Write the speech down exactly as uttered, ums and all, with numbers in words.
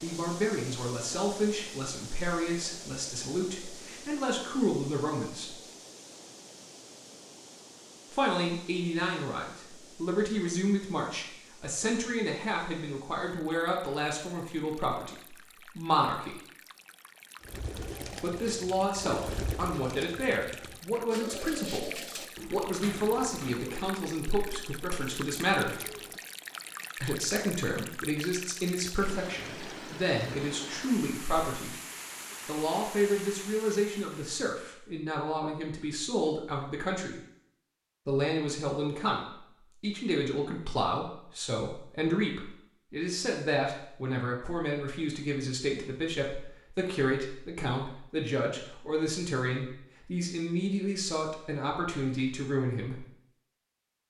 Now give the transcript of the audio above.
The barbarians were less selfish, less imperious, less dissolute, and less cruel than the Romans. Finally, eighty-nine arrived. Liberty resumed its march. A century and a half had been required to wear out the last form of feudal property: monarchy. But this law itself, on what did it bear? What was its principle? What was the philosophy of the councils and popes with reference to this matter? At its second term, it exists in its perfection. Then it is truly property. The law favored this realization of the serf in not allowing him to be sold out of the country. The land was held in common. Each individual could plow, sow, and reap. It is said that, whenever a poor man refused to give his estate to the bishop, the curate, the count, the judge, or the centurion, these immediately sought an opportunity to ruin him.